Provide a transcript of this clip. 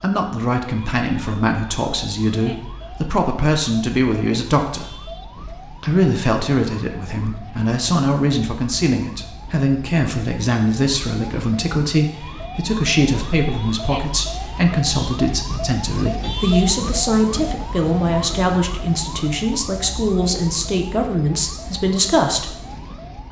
I'm not the right companion for a man who talks as you do. The proper person to be with you is a doctor." I really felt irritated with him, and I saw no reason for concealing it. Having carefully examined this relic of antiquity, he took a sheet of paper from his pocket and consulted it attentively. "The use of the scientific film by established institutions like schools and state governments has been discussed.